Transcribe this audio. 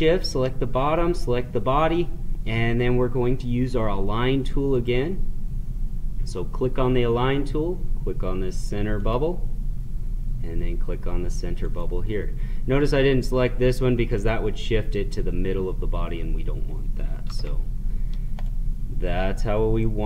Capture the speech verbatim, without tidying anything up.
Shift, select the bottom, select the body, and then we're going to use our align tool again. So click on the align tool, click on this center bubble, and then click on the center bubble here. Notice I didn't select this one because that would shift it to the middle of the body and we don't want that. So that's how we want